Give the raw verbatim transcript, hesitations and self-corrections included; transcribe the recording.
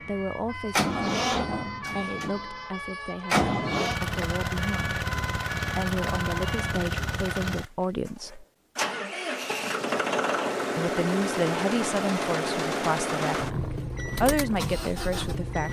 They were all facing each and it looked as if they had come of the wall behind, and were on the little stage facing the audience. With the news that a heavy southern force was across the rappack. Others might get there first with the fact